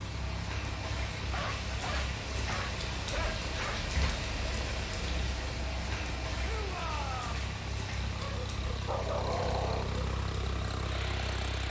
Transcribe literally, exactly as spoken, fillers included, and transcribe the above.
(no speech)